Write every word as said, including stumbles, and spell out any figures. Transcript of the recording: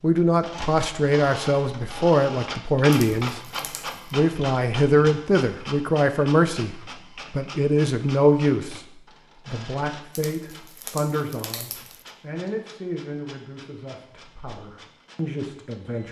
We do not prostrate ourselves before it like the poor Indians. We fly hither and thither. We cry for mercy, but it is of no use. The black fate thunders on, and in its season reduces us to power. Just adventure.